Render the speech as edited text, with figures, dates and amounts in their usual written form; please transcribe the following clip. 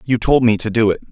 You told me to do it.